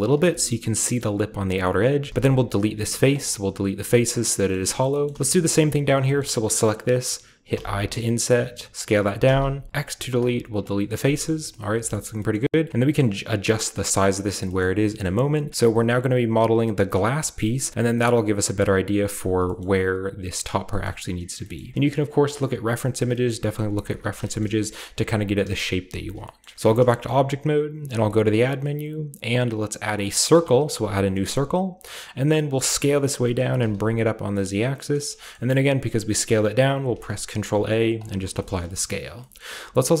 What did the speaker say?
little bit so you can see the lip on the outer edge, but then we'll delete this face. We'll delete the faces so that it is hollow. Let's do the same thing down here. So we'll select this, hit I to inset, scale that down, X to delete, we'll delete the faces. All right, so that's looking pretty good. And then we can adjust the size of this and where it is in a moment. So we're now going to be modeling the glass piece, and then that'll give us a better idea for where this top part actually needs to be. And you can of course look at reference images, definitely look at reference images to kind of get at the shape that you want. So I'll go back to object mode and I'll go to the add menu and let's add a circle. So we'll add a new circle and then we'll scale this way down and bring it up on the Z axis. And then again, because we scaled it down, we'll press Ctrl A and just apply the scale. Let's also